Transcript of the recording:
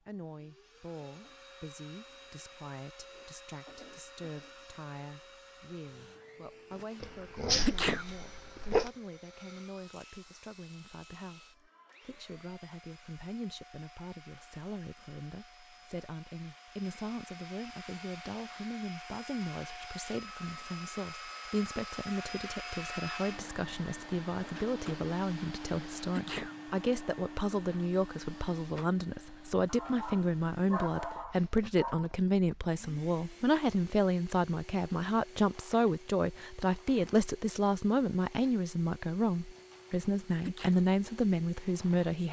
annoy, bore, busy, disquiet, distract, disturb, tire, weary. Well, I waited for a quarter of an hour more, when suddenly there came a noise like people struggling inside the house. "I think she would rather have your companionship than a part of your salary, Clorinda," said Aunt Emmy. In the silence of the room I could hear a dull humming and buzzing noise which proceeded from the same source. The inspector and the two detectives had a hurried discussion as to the advisability of allowing him to tell his story. I guessed that what puzzled the New Yorkers would puzzle the Londoners, so I dipped my finger in my own blood and printed it on a convenient place on the wall. When I had him fairly inside my cab, my heart jumped so with joy that I feared lest at this last moment my aneurysm might go wrong. Prisoner's name, and the names of the men with whose murder he